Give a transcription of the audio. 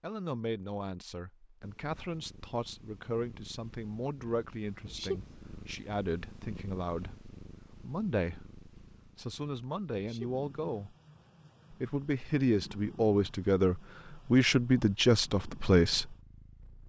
Eleanor made no answer, and Catherine's thoughts recurring to something more directly interesting, she added, thinking aloud, "Monday. So soon as Monday, and you all go. It would be hideous to be always together. We should be the jest of the place."